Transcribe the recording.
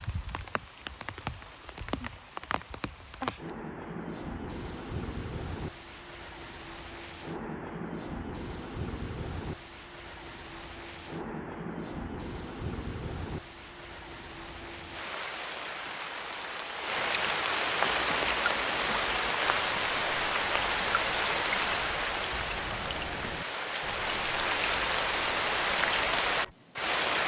(no speech)